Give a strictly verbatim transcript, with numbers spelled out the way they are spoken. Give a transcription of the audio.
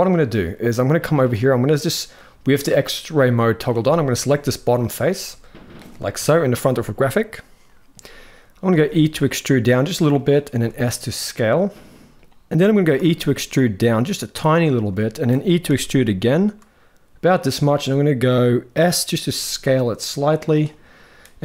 What I'm going to do is I'm going to come over here. I'm going to just, we have the X-ray mode toggled on. I'm going to select this bottom face like so in the front of a graphic. I'm going to go E to extrude down just a little bit and then S to scale. And then I'm going to go E to extrude down just a tiny little bit and then E to extrude again about this much. And I'm going to go S just to scale it slightly.